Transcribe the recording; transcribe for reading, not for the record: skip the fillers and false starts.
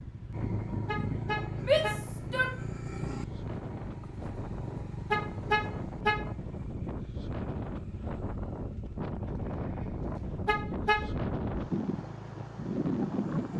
(no speech)